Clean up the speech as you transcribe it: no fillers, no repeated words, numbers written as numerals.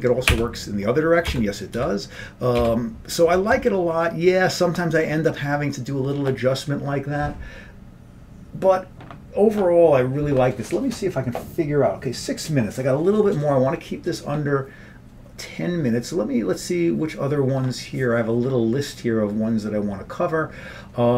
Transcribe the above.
It also works in the other direction. Yes, it does. So I like it a lot. Yeah, sometimes I end up having to do a little adjustment like that. But overall, I really like this. Let me see if I can figure out. Okay, 6 minutes. I got a little bit more. I want to keep this under 10 minutes. So let's see which other ones here. I have a little list here of ones that I want to cover.